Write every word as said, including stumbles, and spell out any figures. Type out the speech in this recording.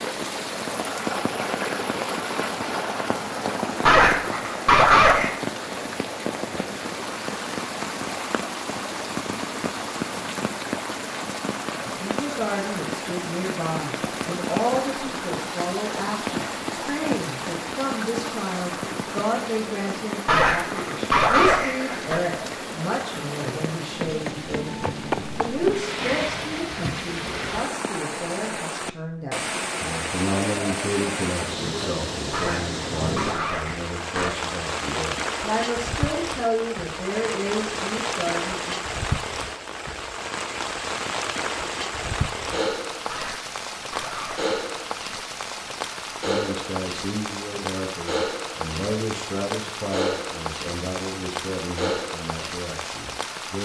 Travis Cloud and somebody was setting up in that direction.